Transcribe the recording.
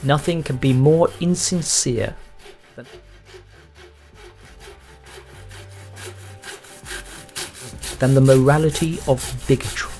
Nothing can be more insincere than... the morality of bigotry.